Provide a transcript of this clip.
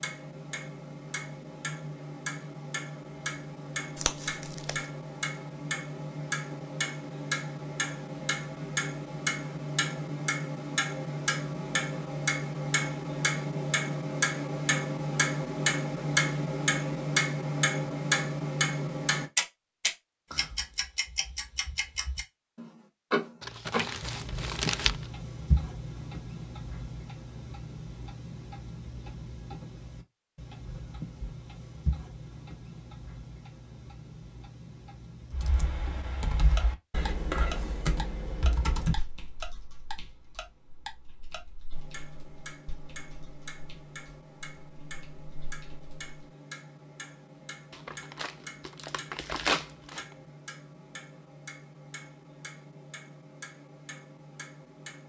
(no speech)